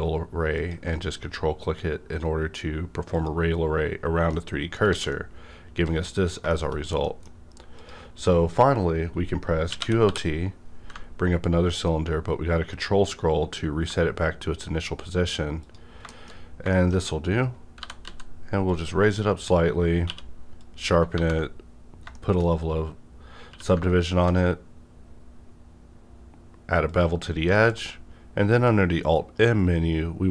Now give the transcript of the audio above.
array and just control click it in order to perform a rail array around the 3D cursor, giving us this as our result. So finally we can press QOT, bring up another cylinder, but we got a control scroll to reset it back to its initial position, and this will do. And we'll just raise it up slightly, sharpen it, put a level of subdivision on it, add a bevel to the edge, and then under the Alt-M menu we